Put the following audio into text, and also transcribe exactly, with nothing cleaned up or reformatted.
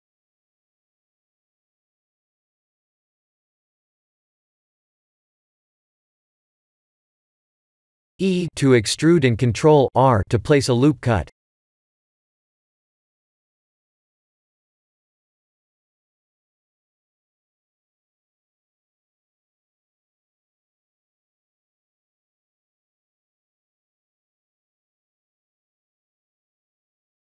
E to extrude and control, R to place a loop cut.